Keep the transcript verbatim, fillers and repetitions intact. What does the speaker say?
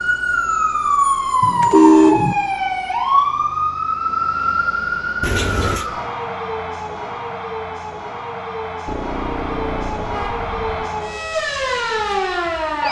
(no speech)